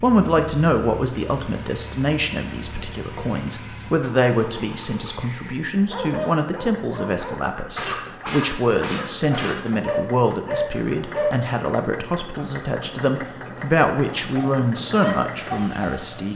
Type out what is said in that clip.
One would like to know what was the ultimate destination of these particular coins, whether they were to be sent as contributions to one of the temples of Aesculapius, which were the centre of the medical world at this period and had elaborate hospitals attached to them, about which we learn so much from Aristide